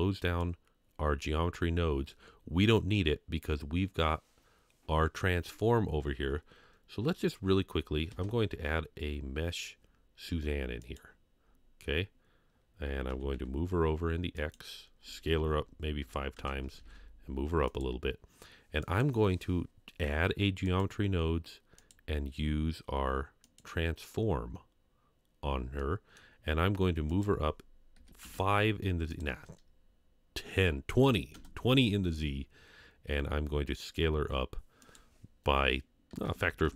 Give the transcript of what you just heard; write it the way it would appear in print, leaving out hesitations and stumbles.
close down our geometry nodes. We don't need it because we've got our transform over here. So let's just really quickly, I'm going to add a mesh Suzanne in here. Okay. And I'm going to move her over in the X, scale her up maybe 5 times and move her up a little bit. And I'm going to add a geometry nodes and use our transform on her. And I'm going to move her up 5 in the Z, 10, 20 in the Z. And I'm going to scale her up by a factor of